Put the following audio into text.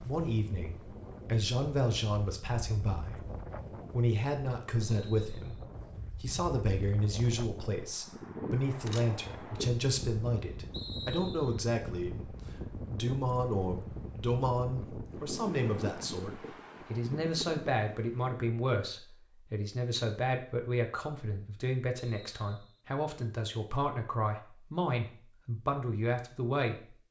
One evening, as Jean Valjean was passing by, when he had not Cosette with him, he saw the beggar in his usual place, beneath the lantern which had just been lighted. I don't know exactly, Dumont or Daumont, or some name of that sort. It is never so bad, but it might have been worse. It is never so bad, but we are confident of doing better next time. How often does your partner cry, "Mine," and bundle you out of the way?